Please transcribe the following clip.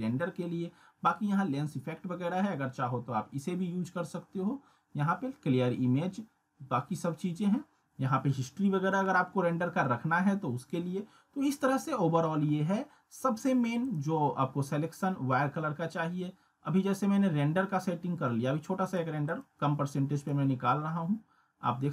Render के लिए। बाकी यहाँ लेंस इफेक्ट वगैरह है, अगर चाहो तो आप इसे भी यूज कर सकते हो। यहाँ पे क्लियर इमेज, बाकी सब चीज़ें हैं। यहाँ पे हिस्ट्री वगैरह अगर आपको रेंडर का रखना है तो उसके लिए। तो इस तरह से ओवरऑल ये है सबसे मेन जो आपको सिलेक्शन वायर कलर का चाहिए। अभी जैसे मैंने रेंडर का सेटिंग कर लिया, अभी छोटा सा एक रेंडर कम परसेंटेज पे मैं निकाल रहा हूँ, आप देख